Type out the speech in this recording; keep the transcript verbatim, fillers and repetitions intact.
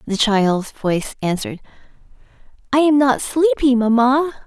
The child's voice answered, "I am not sleepy, Mama."